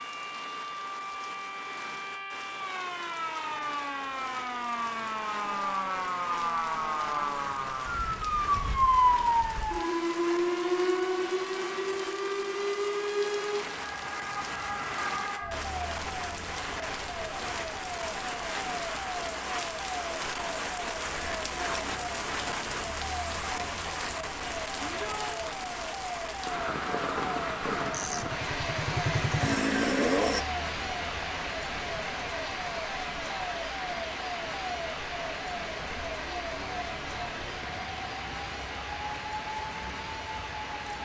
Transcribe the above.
(no speech)